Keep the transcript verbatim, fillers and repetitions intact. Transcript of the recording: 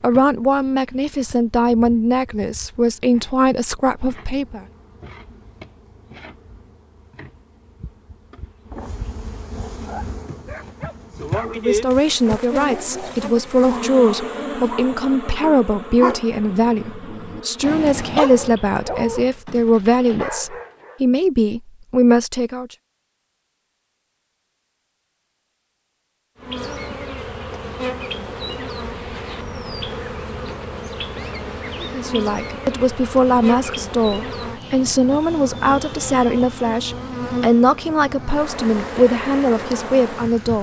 Around one magnificent diamond necklace was entwined a scrap of paper. The restoration of your rights. It was full of jewels of incomparable beauty and value, strewn as carelessly about as if they were valueless. It may be we must take our as you like. It was before La Masque's door, and Sir Norman was out of the saddle in a flash, and knocking like a postman with the handle of his whip on the door.